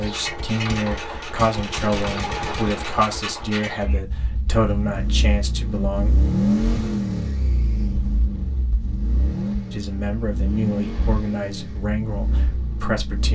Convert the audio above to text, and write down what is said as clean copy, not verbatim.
which came causing trouble and would have cost this deer had the totem not chanced to belong. It is a member of the newly organized Wrangell Presbyterian